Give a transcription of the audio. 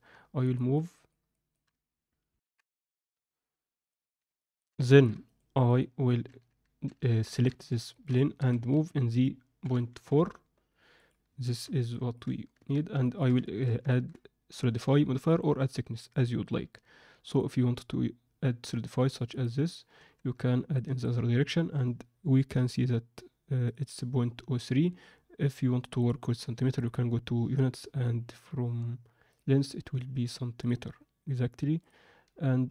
I will move, then I will select this plane and move in the point 4. This is what we need, and I will add solidify modifier or add thickness as you would like. So if you want to add solidify such as this, you can add in the other direction, and we can see that it's 0.03. If you want to work with centimeter, you can go to units, and from length it will be centimeter exactly. And